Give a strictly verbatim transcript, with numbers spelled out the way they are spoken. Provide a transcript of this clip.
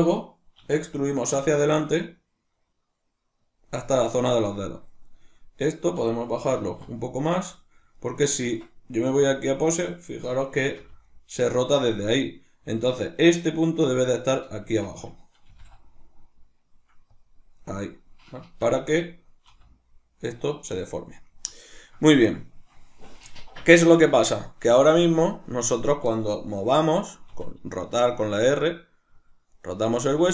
Luego extruimos hacia adelante hasta la zona de los dedos. Esto podemos bajarlo un poco más, porque si yo me voy aquí a pose, fijaros que se rota desde ahí. Entonces este punto debe de estar aquí abajo. Ahí. Para que esto se deforme. Muy bien. ¿Qué es lo que pasa? Que ahora mismo nosotros cuando movamos, con rotar con la R, rotamos el hueso.